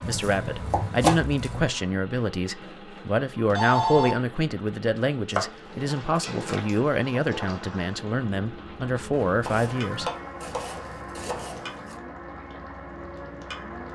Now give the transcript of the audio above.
Mr. Rabbit, I do not mean to question your abilities, but if you are now wholly unacquainted with the dead languages, it is impossible for you or any other talented man to learn them under 4 or 5 years.